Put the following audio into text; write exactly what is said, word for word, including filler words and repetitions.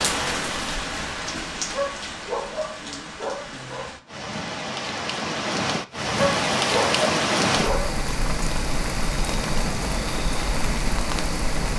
(no speech)